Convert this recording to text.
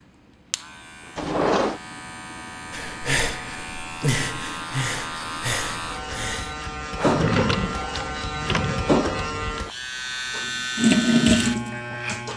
(no speech)